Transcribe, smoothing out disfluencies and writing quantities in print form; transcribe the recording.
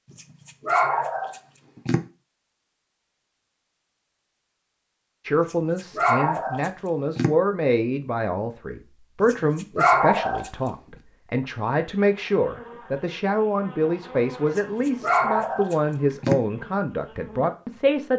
Cheerfulness and naturalness were made by all three. Bertram especially talked, and tried to make sure that the shadow on Billy's face was at least not the one his own conduct had brought. Say such